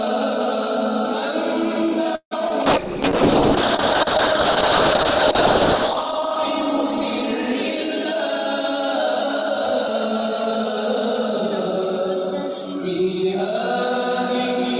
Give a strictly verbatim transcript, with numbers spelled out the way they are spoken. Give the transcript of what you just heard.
(no speech)